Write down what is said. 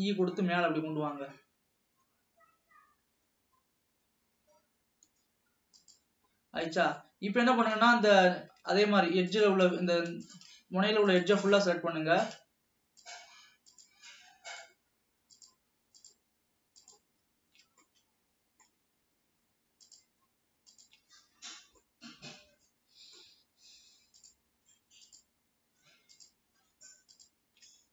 E கொடுத்து மேல அப்படி கொண்டு வாங்க. ஆயிச்சா? இப்போ என்ன பண்ணுங்கன்னா அந்த அதே மாதிரி எட்ஜ்ல உள்ள இந்த முனையில உள்ள எட்ஜை ஃபுல்லா செலக்ட் பண்ணுங்க.